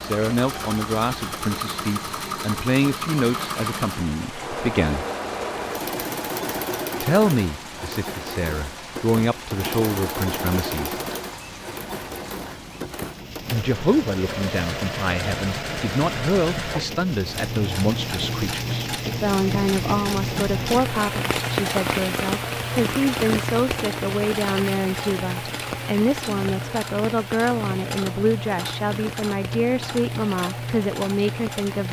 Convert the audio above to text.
Sarah knelt on the grass at the prince's feet, and playing a few notes as accompaniment, began. "Tell me," persisted Sarah, going up to the shoulder of Prince Rameses. "And Jehovah, looking down from high heaven, did not hurl his thunders at those monstrous creatures." "Valentine of all must go to poor Papa," she said to herself, "'cause he's been so sick away down there in Cuba. And this one that's got the little girl on it in the blue dress shall be for my dear sweet mamma, 'cause it will make her think of